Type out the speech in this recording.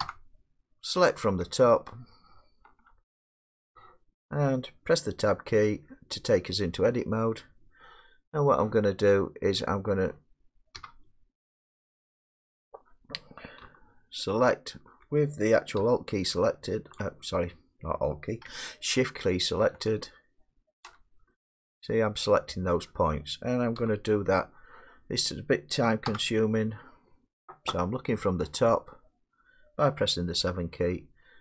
select from the top and press the tab key to take us into edit mode. And what I'm going to do is I'm going to select with the actual Alt key selected, sorry, not Alt key, Shift key selected. See, I'm selecting those points, and I'm going to do that. This is a bit time consuming, so I'm looking from the top by pressing the 7 key,